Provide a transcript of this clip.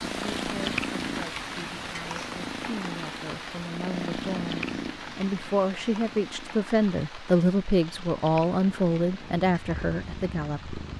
And before she had reached the fender, the little pigs were all unfolded and after her at the gallop.